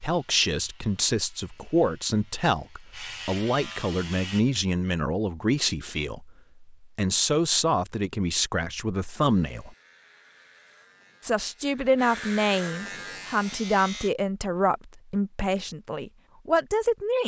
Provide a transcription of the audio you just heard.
Kalkschist consists of quartz and talc, a light-colored magnesian mineral of greasy feel, and so soft that it can be scratched with a thumbnail. It's a stupid enough name, Humpty Dumpty interrupted impatiently. What does it